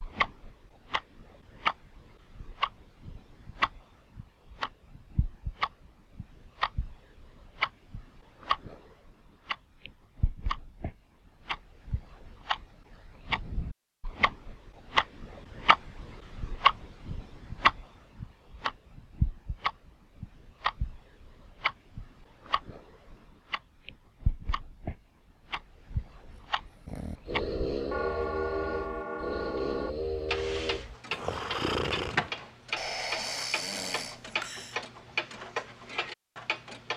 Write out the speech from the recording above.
(no speech)